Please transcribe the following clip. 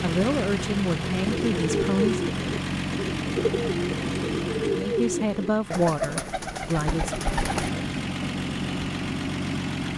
A little urchin would hang through his pony's his head above water, glided